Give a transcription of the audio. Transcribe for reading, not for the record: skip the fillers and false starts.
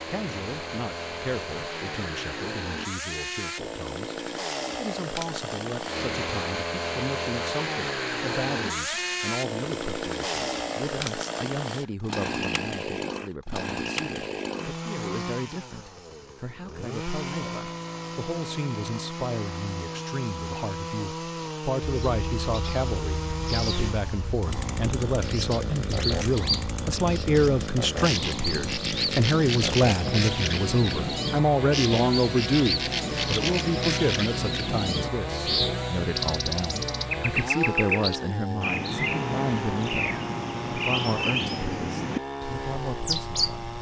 Casual, not careful, returned Shepherd in his usual cheerful tones. It is impossible at such a time to keep from looking at something, the batteries, and all the other preparations. With us, a young lady who loves women and easily repel and deceive it. But here it was very different. For how could I repel Layla? The whole scene was inspiring in the extreme to the heart of youth. Far to the right he saw cavalry galloping back and forth, and to the left he saw infantry drilling. A slight air of constraint appeared, and Harry was glad when the dinner was over. I'm already long overdue, but it will be forgiven at such a time as this. Noted all down. I could see that there was in her mind something lying beneath it, a far more earnest purpose, and a far more personal one.